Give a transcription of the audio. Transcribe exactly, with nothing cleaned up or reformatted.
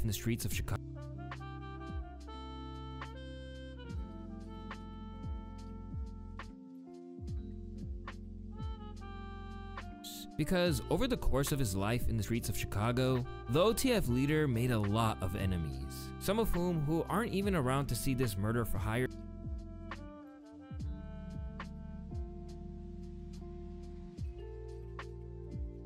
in the streets of Chicago. Because over the course of his life in the streets of Chicago, the O T F leader made a lot of enemies, some of whom who aren't even around to see this murder for hire.